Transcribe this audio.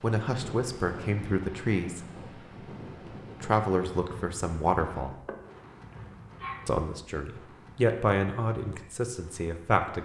when a hushed whisper came through the trees. Travelers look for some waterfall. It's on this journey, yet by an odd inconsistency of fact